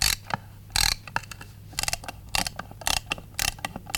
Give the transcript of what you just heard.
(no speech)